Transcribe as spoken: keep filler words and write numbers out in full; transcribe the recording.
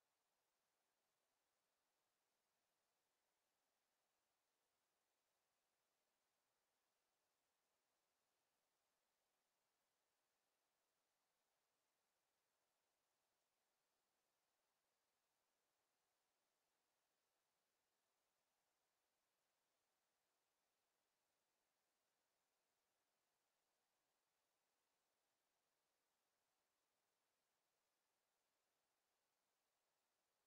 (no speech)